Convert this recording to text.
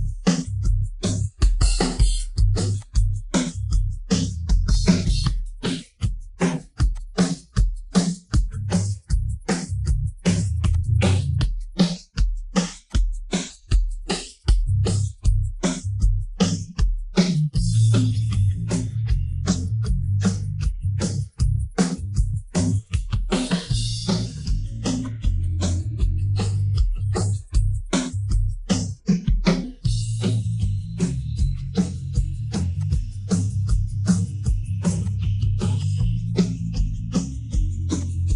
(no speech)